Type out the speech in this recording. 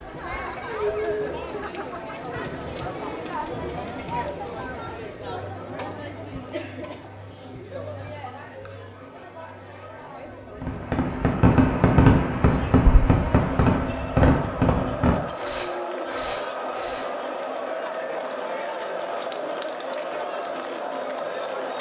(no speech)